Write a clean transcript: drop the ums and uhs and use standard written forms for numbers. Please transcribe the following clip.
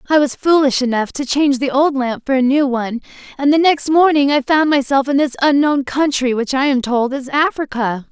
I was foolish enough to change the old lamp for a new one, and the next morning I found myself in this unknown country which I am told is Africa.